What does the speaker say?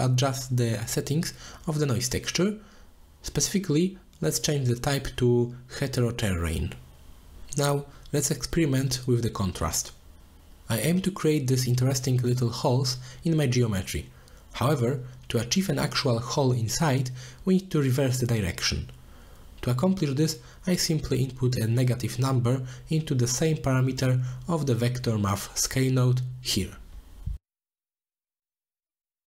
adjust the settings of the noise texture. Specifically, let's change the type to heteroterrain. Now let's experiment with the contrast. I aim to create these interesting little holes in my geometry. However, to achieve an actual hole inside, we need to reverse the direction. To accomplish this, I simply input a negative number into the same parameter of the vector math scale node here.